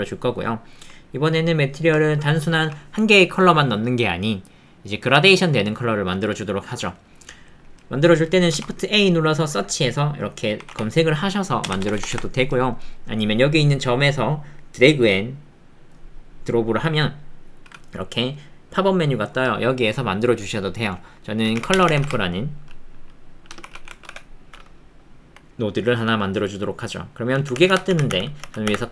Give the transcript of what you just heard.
줄 거고요. 이번에는 매트리얼은 단순한 한 개의 컬러만 넣는 게 아닌 이제 그라데이션 되는 컬러를 만들어 주도록 하죠. 만들어 줄 때는 Shift A 눌러서 서치해서 이렇게 검색을 하셔서 만들어 주셔도 되고요. 아니면 여기 있는 점에서 드래그 앤 드롭을 하면 이렇게 팝업 메뉴가 떠요. 여기에서 만들어 주셔도 돼요. 저는 컬러 램프라는 노드를 하나 만들어 주도록 하죠. 그러면 두 개가 뜨는데 저는 위에서